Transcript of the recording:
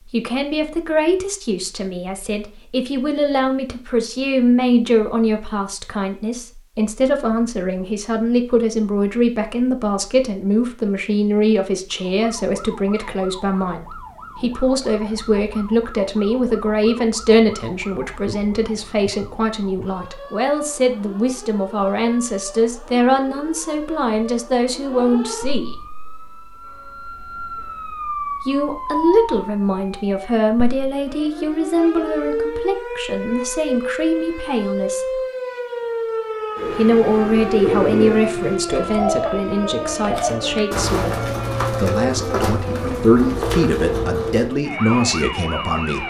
You can be of the greatest use to me, I said, if you will allow me to presume, Major, on your past kindness. Instead of answering, he suddenly put his embroidery back in the basket and moved the machinery of his chair so as to bring it close by mine. He paused over his work and looked at me with a grave and stern attention which presented his face in quite a new light. Well said the wisdom of our ancestors, there are none so blind as those who won't see. You a little remind me of her, my dear lady. You resemble her in complexion, the same creamy paleness. You know already how any reference to events at Gleninch excites and shakes me. The last 20 or 30 feet of it, a deadly nausea came upon me.